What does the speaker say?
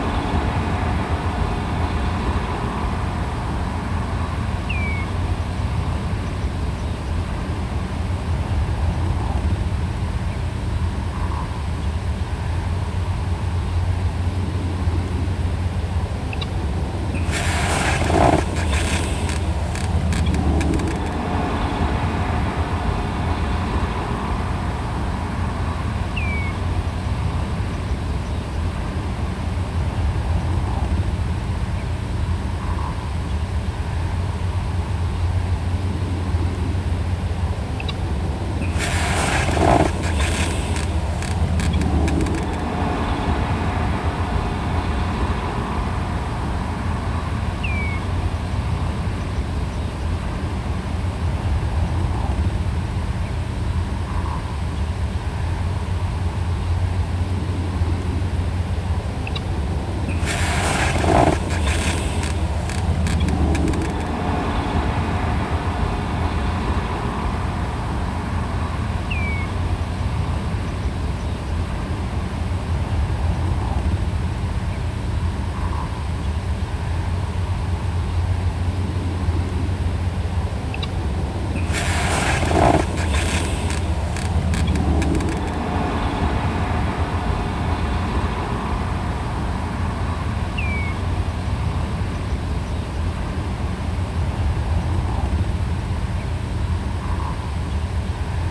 (no speech)